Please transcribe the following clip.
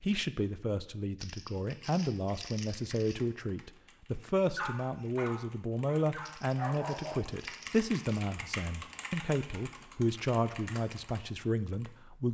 He should be the first to lead them to glory, and the last when necessary to retreat, the first to mount the walls of the Bormola, and never to quit it. This is the man to send. Capel, who is charged with my dispatches for England, will